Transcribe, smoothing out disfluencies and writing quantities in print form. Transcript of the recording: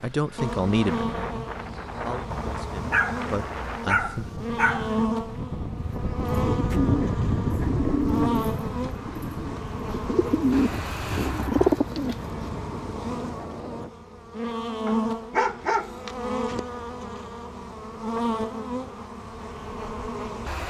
I don't think I'll need him anymore. I'll trust him, but I think...